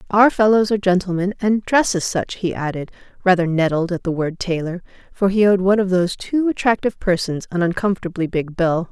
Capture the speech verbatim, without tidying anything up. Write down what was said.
"Our fellows are gentlemen, and dress as such," he added, rather nettled at the word tailor, for he owed one of those too attractive persons an uncomfortably big bill.